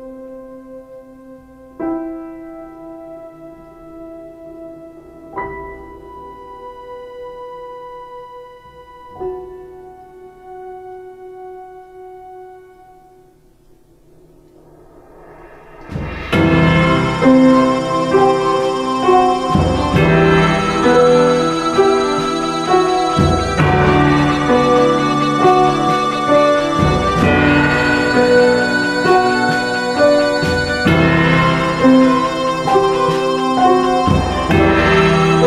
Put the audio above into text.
(no speech)